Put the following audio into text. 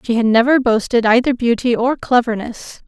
She had never boasted either beauty or cleverness.